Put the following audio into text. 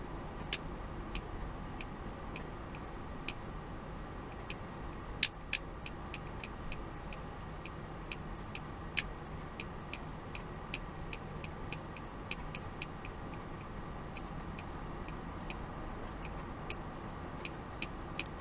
(no speech)